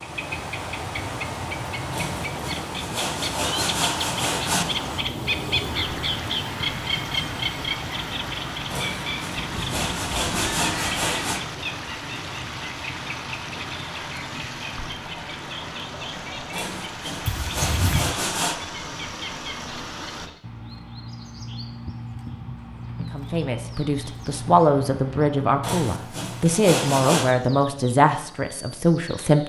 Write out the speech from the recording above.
Famous produced The Swallows of the Bridge of Arcola. This is, moreover, the most disastrous of social symptoms.